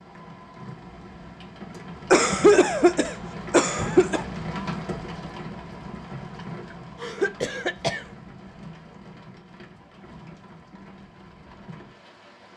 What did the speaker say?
(no speech)